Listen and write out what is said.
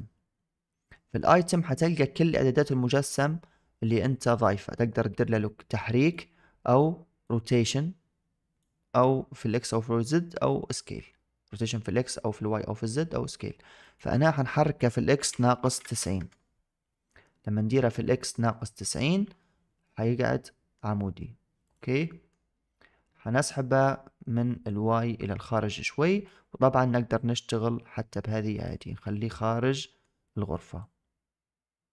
في الايتم حتلقى كل اعدادات المجسم اللي انت ضايفه، تقدر تدير له تحريك او روتيشن او في الاكس او في الزد او سكيل، روتيشن في الاكس او في الواي او في الزد او سكيل. فانا حنحركها في الاكس ناقص 90، لما نديرها في الاكس ناقص 90 حيقعد عمودي. اوكي، حنسحبها من الواي الى الخارج شوي، وطبعا نقدر نشتغل حتى بهذه عادي، نخليه خارج الغرفة.